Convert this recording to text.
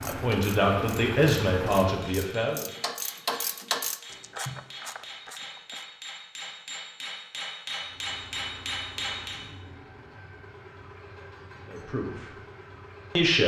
pointed out that the Esme part of the affair proof.